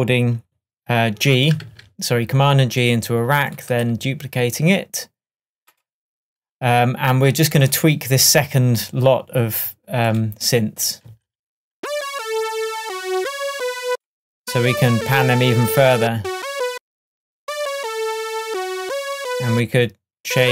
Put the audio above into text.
Holding Command and G into a rack, then duplicating it. And we're just going to tweak this second lot of synths. So we can pan them even further. And we could change